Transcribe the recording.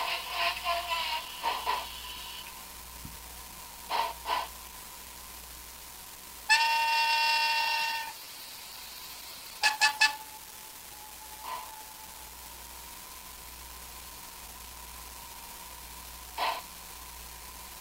(no speech)